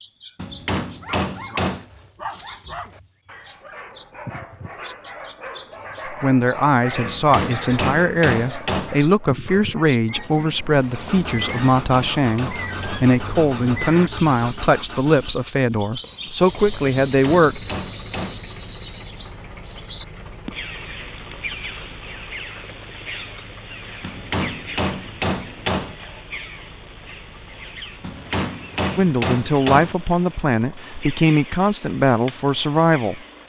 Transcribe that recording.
When their eyes had sought its entire area, a look of fierce rage overspread the features of Mata Shang, and a cold and cunning smile touched the lips of Feodor. So quickly had they worked dwindled until life upon the planet became a constant battle for survival.